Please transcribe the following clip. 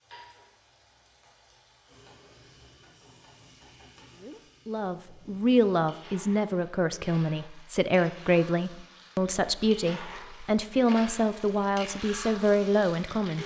Real love, is never a curse, Kilmeny, said Eric gravely. Such beauty, and feel myself the while to be so very low and common.